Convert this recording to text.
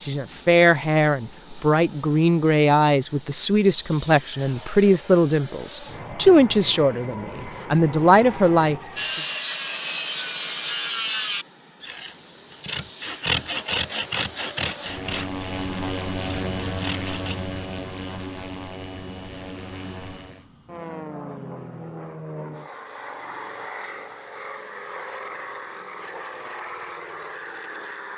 She had fair hair and bright green-gray eyes with the sweetest complexion and the prettiest little dimples, 2 inches shorter than me, and the delight of her life.